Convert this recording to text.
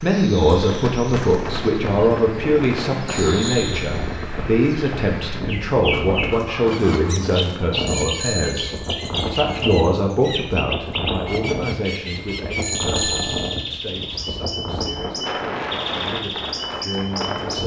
Many laws are put on the books which are of a purely sumptuary nature. These attempt to control what one shall do in his own personal affairs. Such laws are brought about by organizations with aims purpose to state some serious intrusion on liberty during the exercise